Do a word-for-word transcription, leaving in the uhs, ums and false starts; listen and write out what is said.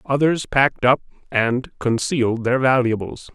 Others packed up and concealed their valuables.